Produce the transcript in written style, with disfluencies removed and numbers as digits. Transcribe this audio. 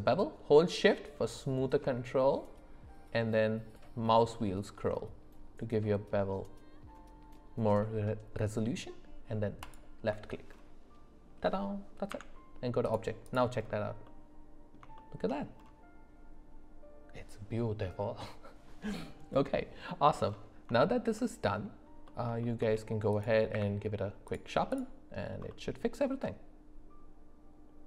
bevel. Hold shift for smoother control, and then mouse wheel scroll to give your bevel more resolution, and then left click. Ta-da! That's it. And go to object. Now check that out. Look at that. It's beautiful. Okay, awesome. Now that this is done, you guys can go ahead and give it a quick sharpen, and it should fix everything.